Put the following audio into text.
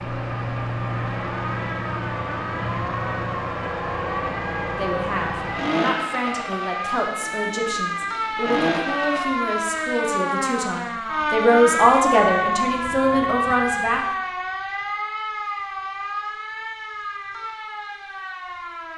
They would have, not frantically like Celts or Egyptians, but with the cool, humorous cruelty of the Teuton. They rose all together, and turning Philemon over on his back,